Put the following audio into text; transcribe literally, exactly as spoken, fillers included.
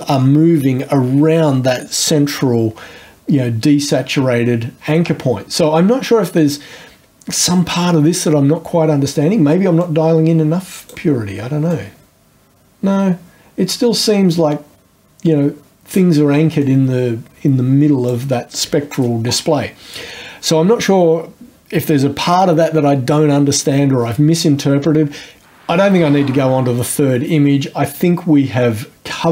are moving around that central, you know, desaturated anchor point. So I'm not sure if there's some part of this that I'm not quite understanding. Maybe I'm not dialing in enough purity. I don't know. No, it still seems like, you know, things are anchored in the in the middle of that spectral display. So I'm not sure if there's a part of that that I don't understand or I've misinterpreted. I don't think I need to go on to the third image. I think we have covered